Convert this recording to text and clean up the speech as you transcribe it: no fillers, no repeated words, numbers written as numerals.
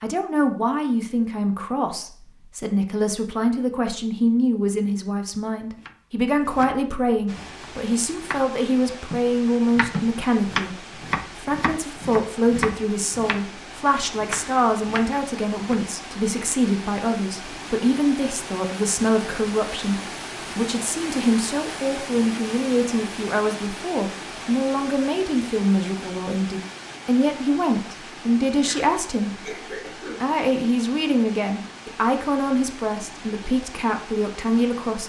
"I don't know why you think I am cross," said Nicholas, replying to the question he knew was in his wife's mind. He began quietly praying, but he soon felt that he was praying almost mechanically. Fragments of thought floated through his soul, flashed like stars and went out again at once, to be succeeded by others. But even this thought of the smell of corruption, which had seemed to him so awful and humiliating a few hours before, no longer made him feel miserable or indignant. And yet he went and did as she asked him. He's reading again. The icon on his breast and the peaked cap with the octangular cross